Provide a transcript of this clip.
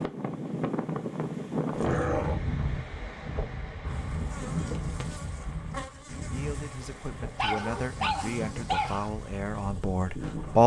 He yielded his equipment to another and re-entered the foul air on board.